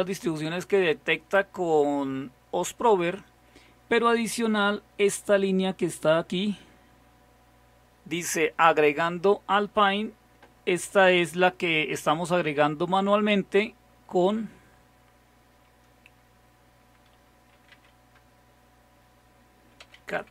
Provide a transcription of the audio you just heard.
Las distribuciones que detecta con Osprover, pero adicional esta línea que está aquí dice agregando Alpine. Esta es la que estamos agregando manualmente con CAT.